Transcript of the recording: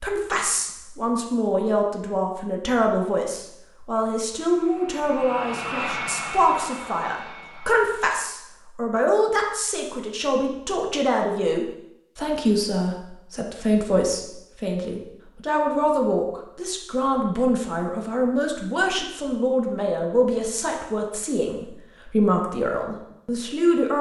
"Confess!" once more yelled the dwarf in a terrible voice, while his still more terrible eyes flashed sparks of fire. "Confess, or by all that's sacred it shall be tortured out of you." "Thank you, sir," said the faint voice, faintly, "but I would rather walk. This grand bonfire of our most worshipful Lord Mayor will be a sight worth seeing," remarked the Earl. "The slew the